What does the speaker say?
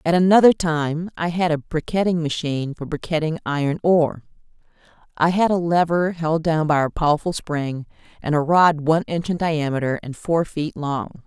At another time, I had a briquetting machine for briquetting iron ore. I had a lever held down by a powerful spring and a rod 1 inch in diameter and 4 feet long.